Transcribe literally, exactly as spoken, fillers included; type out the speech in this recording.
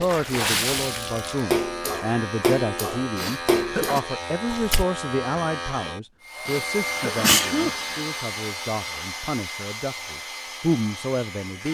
authority of the warlords of Barsoom and of the Jedi Cathedral to offer every resource of the Allied powers to assist the Van Diemen to recover his daughter and punish her abductors, whomsoever they may be.